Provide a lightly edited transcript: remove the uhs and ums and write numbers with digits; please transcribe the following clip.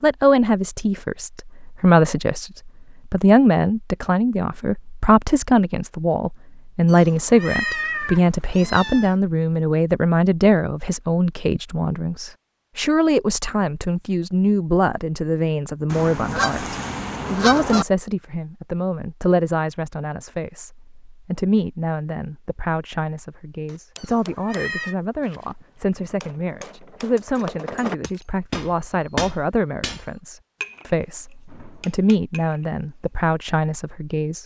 "Let Owen have his tea first," her mother suggested, but the young man, declining the offer, propped his gun against the wall, and lighting a cigarette, began to pace up and down the room in a way that reminded Darrow of his own caged wanderings. Surely it was time to infuse new blood into the veins of the moribund heart. It was almost a necessity for him, at the moment, to let his eyes rest on Anna's face, and to meet, now and then, the proud shyness of her gaze. It's all the odder because my mother-in-law, since her second marriage, has lived so much in the country that she's practically lost sight of all her other American friends' face. And to meet, now and then, the proud shyness of her gaze.